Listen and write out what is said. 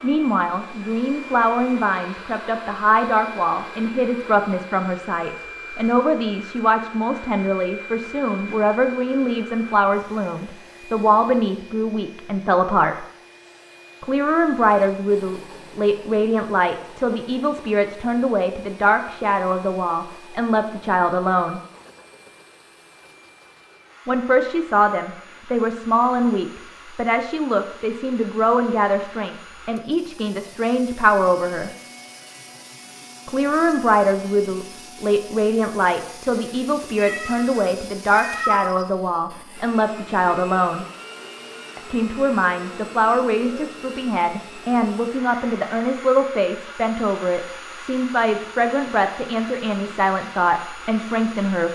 Meanwhile, green flowering vines crept up the high dark wall and hid its roughness from her sight, and over these she watched most tenderly, for soon, wherever green leaves and flowers bloomed, the wall beneath grew weak and fell apart. Clearer and brighter grew the radiant light, till the evil spirits turned away to the dark shadow of the wall and left the child alone. When first she saw them, they were small and weak, but as she looked they seemed to grow and gather strength, and each gained a strange power over her. Clearer and brighter grew the radiant light, till the evil spirits turned away to the dark shadow of the wall and left the child alone. Came to her mind, the flower raised its drooping head, and, looking up into the earnest little face bent over it, seemed by its fragrant breath to answer Annie's silent thought and strengthen her